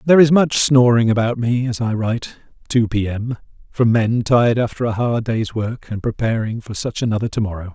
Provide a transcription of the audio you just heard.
There is much snoring about me as I write, 2 p.m, from men tired after a hard day's work and preparing for such another tomorrow.